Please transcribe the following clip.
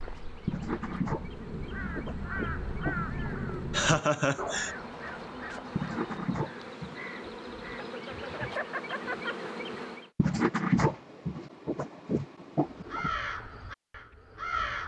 (no speech)